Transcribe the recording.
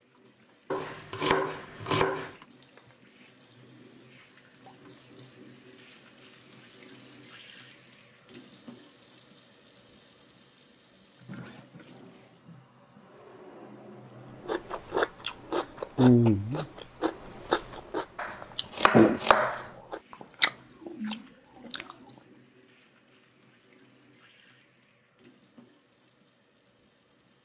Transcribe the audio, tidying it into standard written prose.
(no speech)